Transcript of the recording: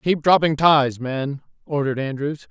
"Keep dropping ties, men," ordered Andrews.